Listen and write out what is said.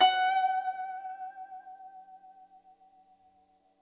(no speech)